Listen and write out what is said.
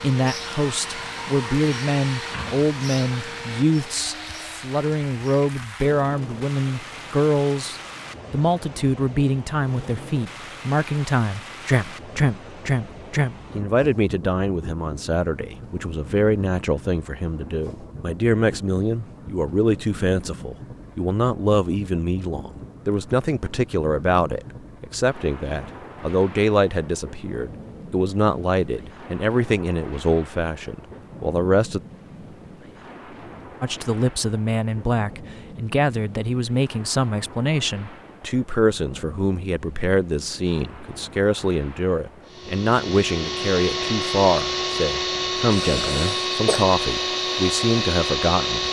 In that host were bearded men, old men, youths, fluttering robed, bare-armed women, girls. The multitude were beating time with their feet, marking time. Tramp, tramp, tramp, tramp. He invited me to dine with him on Saturday, which was a very natural thing for him to do. My dear Maximilian, you are really too fanciful. You will not love even me long. There was nothing particular about it, excepting that, although daylight had disappeared, it was not lighted, and everything in it was old-fashioned, while the rest of... I watched the lips of the man in black, and gathered that he was making some explanation. 2 persons for whom he had prepared this scene could scarcely endure it, and not wishing to carry it too far, said, "Come, gentlemen, some coffee. We seem to have forgotten."